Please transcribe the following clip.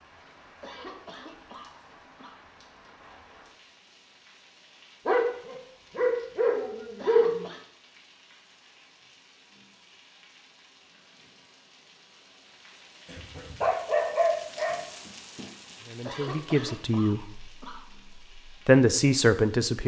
And until he gives it to you. Then the sea serpent disappears.